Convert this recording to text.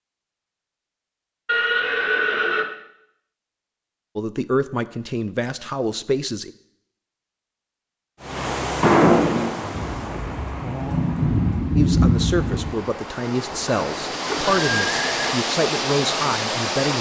that the Earth might contain vast hollow spaces. Leaves on the surface were but the tiniest cells. Pardon me. The excitement rose high, and the betting